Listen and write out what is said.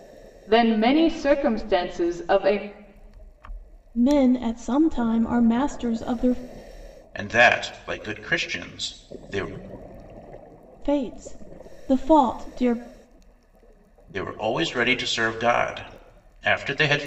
then many circumstances of a men at some time are masters of their and that, like good Christians, their fates. The fault, dear, they were always ready to serve God. After they had